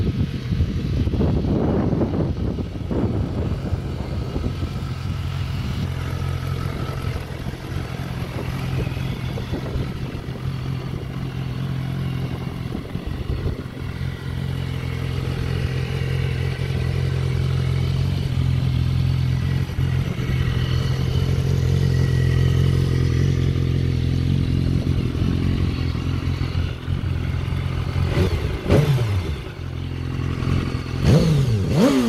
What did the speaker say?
(no speech)